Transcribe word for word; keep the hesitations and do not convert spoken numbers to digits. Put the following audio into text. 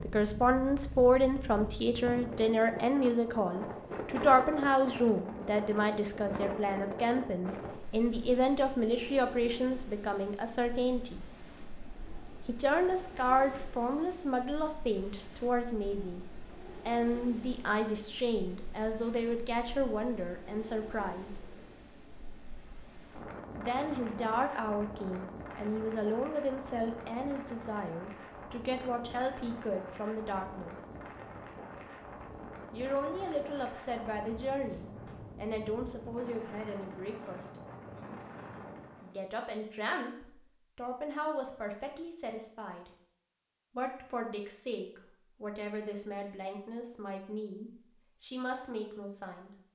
The correspondence poured in from theatre, dinner, and music hall to Torpenhow's room that they might discuss their plan of campaign in the event of military operations becoming a certainty. He turned a scarred, formless muddle of paint towards Maisie, and the eyes strained as though they would catch her wonder and surprise. Then his dark hour came, and he was alone with himself and his desires to get what help he could from the darkness. "You're only a little upset by the journey, and I don't suppose you've had any breakfast." Get up and tramp? Torpenhow was perfectly satisfied. But for Dick's sake, whatever this mad blankness might mean, she must make no sign.